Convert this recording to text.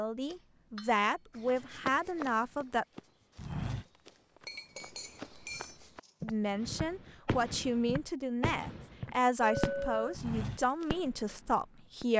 that we've had enough of that. Mention what you mean to do next, as I suppose you don't mean to stop here.